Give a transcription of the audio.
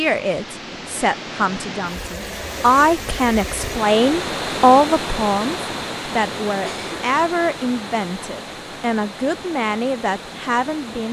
Here it, said Humpty Dumpty. I can explain all the poems that were ever invented, and a good many that haven't been